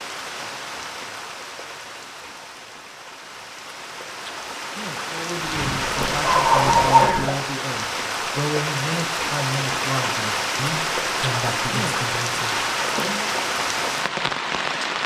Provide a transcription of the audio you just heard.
Going minutes long, conducting this convention.